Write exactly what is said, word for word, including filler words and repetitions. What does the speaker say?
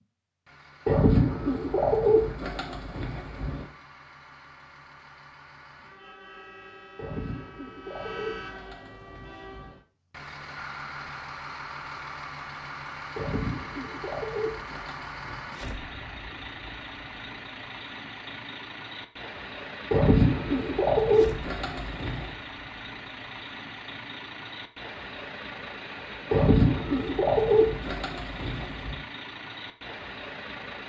(no speech)